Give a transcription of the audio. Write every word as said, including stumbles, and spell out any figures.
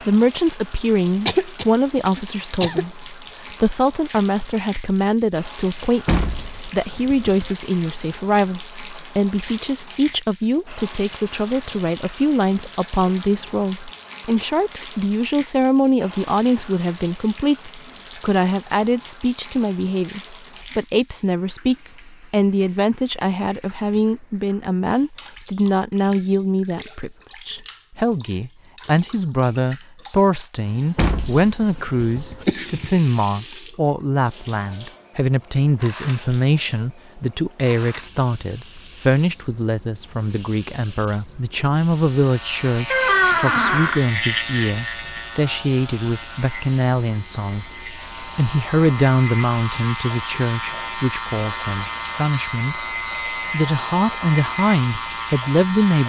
The merchants appearing, one of the officers told them, "The sultan our master hath commanded us to acquaint you, that he rejoices in your safe arrival, and beseeches each of you to take the trouble to write a few lines upon this scroll." In short, the usual ceremony of the audience would have been complete, could I have added speech to my behaviour; but apes never speak, and the advantage I had of having been a man did not now yield me that privilege. Helgi and his brother Thorstein went on a cruise to Finnmark or Lapland. Having obtained this information, the two Eireks started, furnished with letters from the Greek emperor. The chime of a village church struck sweetly on his ear, satiated with bacchanalian songs, and he hurried down the mountain to the church, which called from astonishment that a hart and a hind had left the neighboring